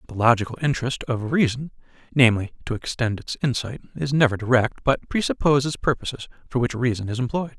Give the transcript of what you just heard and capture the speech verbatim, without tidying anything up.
The logical interest of reason, namely to extend its insight, is never direct, but presupposes purposes for which reason is employed.